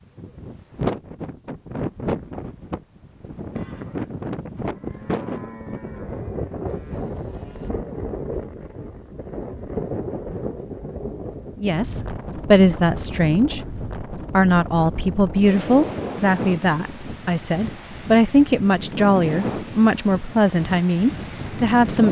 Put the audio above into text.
Yes, but is that strange? Are not all people beautiful? Exactly that, I said. But I think it much jollier, much more pleasant, I mean, to have some